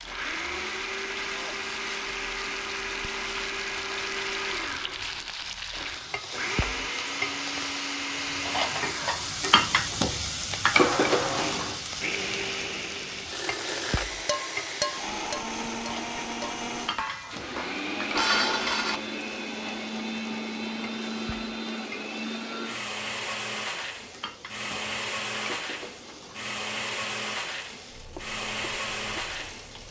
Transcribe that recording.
(no speech)